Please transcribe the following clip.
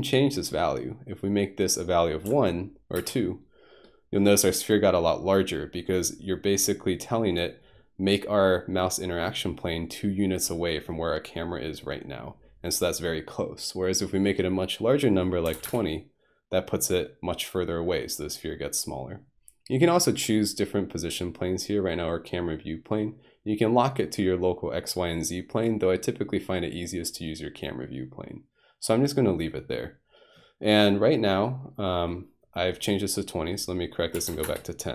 change this value. If we make this a value of 1 or 2, you'll notice our sphere got a lot larger because you're basically telling it, make our mouse interaction plane 2 units away from where our camera is right now. And so that's very close. Whereas if we make it a much larger number like 20, that puts it much further away, so the sphere gets smaller. You can also choose different position planes here. Right now our camera view plane. You can lock it to your local X, Y, and Z plane, though I typically find it easiest to use your camera view plane. So I'm just going to leave it there. And right now, I've changed this to 20, so let me correct this and go back to 10.